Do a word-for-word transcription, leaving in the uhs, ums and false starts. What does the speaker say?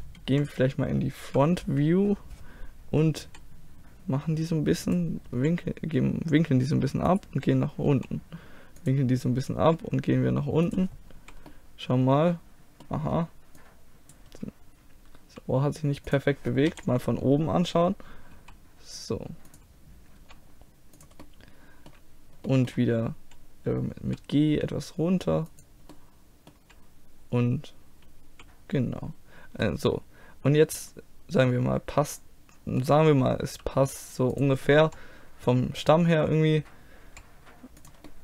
gehen vielleicht mal in die Front View und machen die so ein bisschen, winkel, geben, winkeln die so ein bisschen ab und gehen nach unten. Winkeln die so ein bisschen ab und gehen wir nach unten. Schau mal. Aha. Das Ohr hat sich nicht perfekt bewegt. Mal von oben anschauen. So. Und wieder äh, mit G etwas runter. Und genau. Äh, so. Und jetzt sagen wir mal, passt, sagen wir mal, es passt so ungefähr vom Stamm her irgendwie.